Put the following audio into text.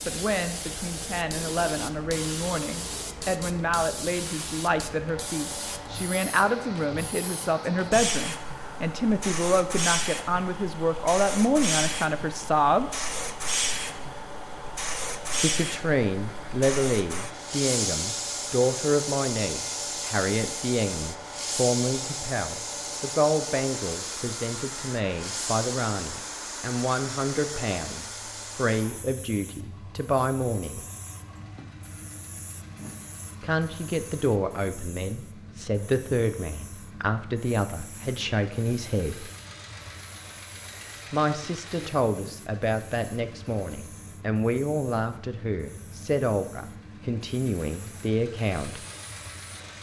But when, between 10 and 11 on a rainy morning, Edwin Mallett laid his life at her feet, she ran out of the room and hid herself in her bedroom. And Timothy Below could not get on with his work all that morning on account of her sobs. To Katrine Leveille D'Enghien, daughter of my niece, Harriet D'Enghien, formerly Capel, the gold bangles presented to me by the Rani, and £100, free of duty, to buy mourning. Can't you get the door open then? Said the third man, after the other had shaken his head. My sister told us about that next morning, and we all laughed at her, said Olga, continuing the account.